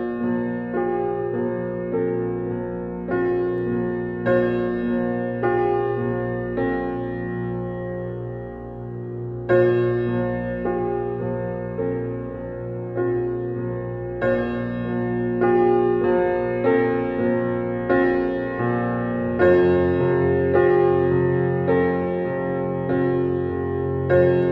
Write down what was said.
(no speech)